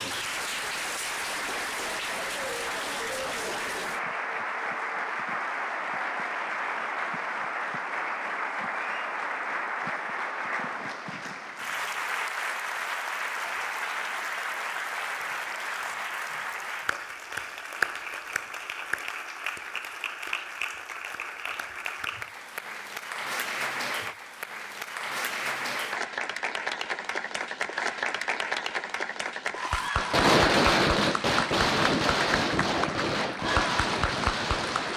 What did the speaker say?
(no speech)